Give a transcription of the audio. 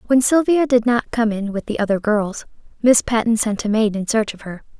When Sylvia did not come in with the other girls, Miss Patten sent a maid in search of her.